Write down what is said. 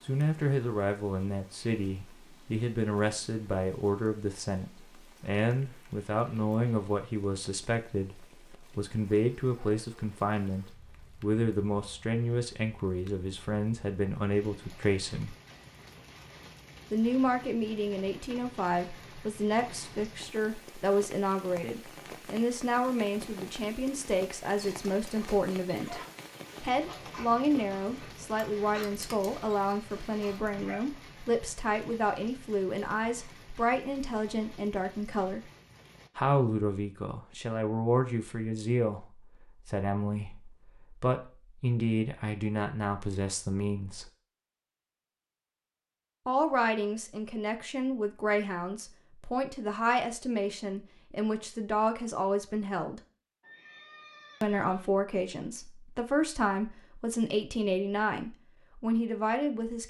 Soon after his arrival in that city, he had been arrested by order of the Senate, and, without knowing of what he was suspected, was conveyed to a place of confinement, whither the most strenuous enquiries of his friends had been unable to trace him. The Newmarket meeting in 1805 was the next fixture that was inaugurated, and this now remains with the Champion Stakes as its most important event. Head, long and narrow, slightly wider in skull, allowing for plenty of brain room, lips tight without any flew, and eyes bright and intelligent and dark in color. "How, Ludovico, shall I reward you for your zeal?" said Emily. "But, indeed, I do not now possess the means." All writings in connection with greyhounds point to the high estimation in which the dog has always been held. Winner on 4 occasions. The first time was in 1889, when he divided with his